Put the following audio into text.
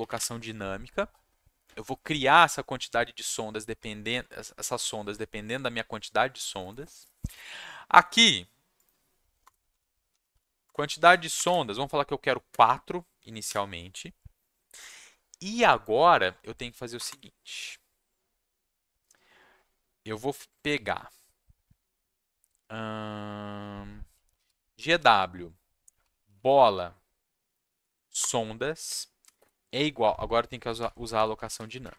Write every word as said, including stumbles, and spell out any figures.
locação dinâmica. Eu vou criar essa quantidade de sondas dependendo, essas sondas dependendo da minha quantidade de sondas. Aqui, quantidade de sondas, vamos falar que eu quero quatro inicialmente. E agora eu tenho que fazer o seguinte. Eu vou pegar hum, G W bola sondas é igual. Agora tem que usar, usar a alocação dinâmica.